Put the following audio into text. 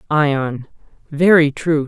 Ion. Very true.